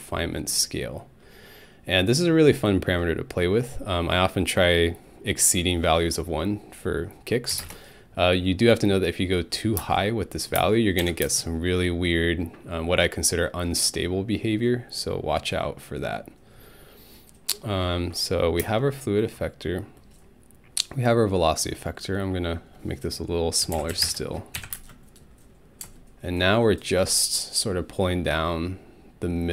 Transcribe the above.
refinement scale. And this is a really fun parameter to play with. I often try exceeding values of 1 for kicks. You do have to know that if you go too high with this value, you're going to get some really weird, what I consider unstable behavior. So watch out for that. So we have our fluid effector. We have our velocity effector. I'm going to make this a little smaller still. And now we're just sort of pulling down the